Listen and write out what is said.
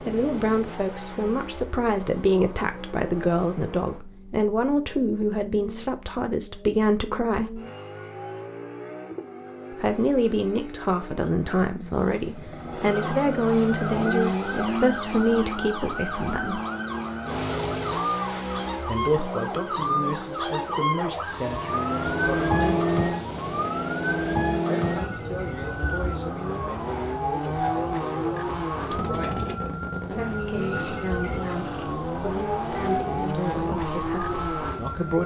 The little brown folks were much surprised at being attacked by the girl and the dog, and one or two who had been slapped hardest began to cry. I've nearly been nicked 6 times already, and if they're going into dangers, it's best for me to keep away from them. Endorsed by doctors and nurses as the most sanitary water product available. I don't need to tell you, employees have been defending water power for your rights. Beth gazed down at the landscape, where he was standing in the doorway of his house. Knock abroad